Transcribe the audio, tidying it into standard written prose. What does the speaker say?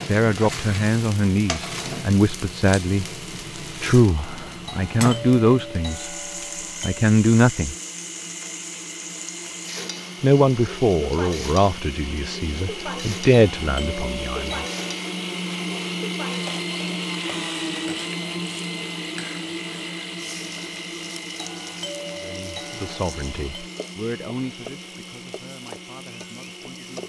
Sarah dropped her hands on her knees and whispered sadly, "True, I cannot do those things. I can do nothing." No one before or after Julius Caesar had dared to land upon the island. The sovereignty. Were it only for this, because of her, my father has not appointed me.